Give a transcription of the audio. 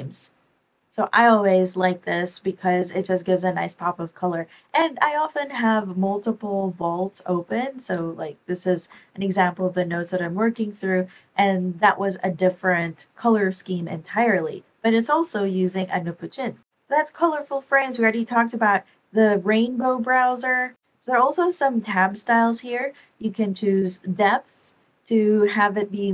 So I always like this because it just gives a nice pop of color. And I often have multiple vaults open. So like this is an example of the notes that I'm working through. And that was a different color scheme entirely. But it's also using a Nupuchin. That's colorful frames. We already talked about the rainbow browser. So there are also some tab styles here. You can choose depth to have it be